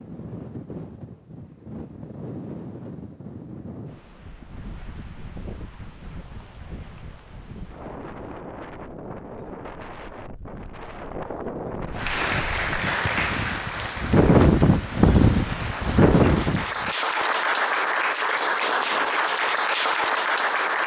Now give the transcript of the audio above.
(no speech)